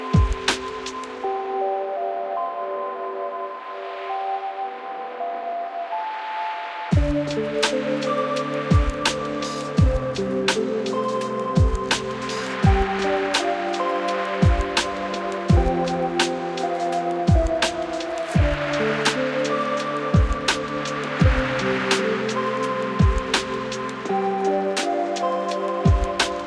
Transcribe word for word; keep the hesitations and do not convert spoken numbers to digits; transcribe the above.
(no speech)